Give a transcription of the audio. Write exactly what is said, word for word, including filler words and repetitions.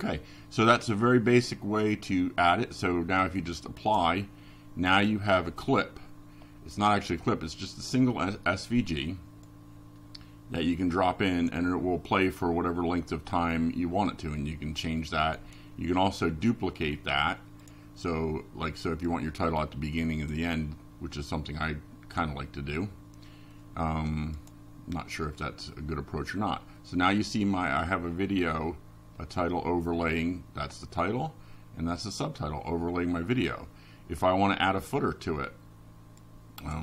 Okay, so that's a very basic way to add it. So now if you just apply, now you have a clip. It's not actually a clip, it's just a single S V G that you can drop in, and it will play for whatever length of time you want it to, and you can change that. You can also duplicate that. So like so if you want your title at the beginning and the end, which is something I kind of like to do. Um, not sure if that's a good approach or not. So now you see my I have a video, a title overlaying, that's the title, and that's the subtitle overlaying my video. If I want to add a footer to it,